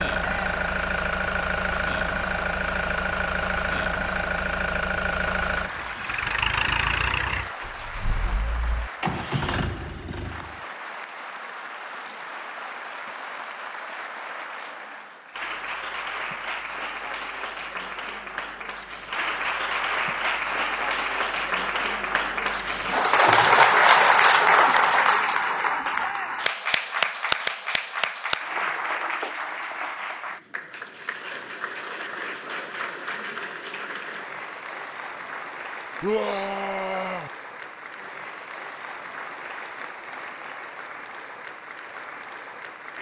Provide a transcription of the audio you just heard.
(no speech)